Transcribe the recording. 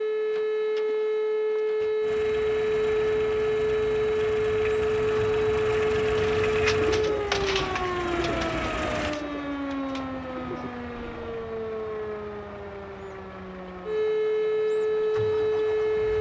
(no speech)